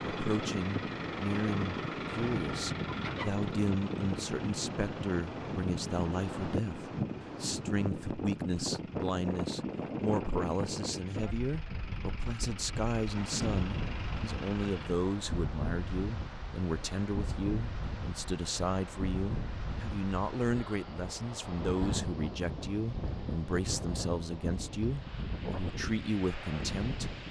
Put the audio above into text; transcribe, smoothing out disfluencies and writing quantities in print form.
approaching, nearing, curious. Thou dim, uncertain spectre, bringest thou life or death? Strength, weakness, blindness, more paralysis and heavier? Or placid skies and sun? Is only of those who admired you, and were tender with you, and stood aside for you? Have you not learned great lessons from those who reject you, and brace themselves against you, or who treat you with contempt,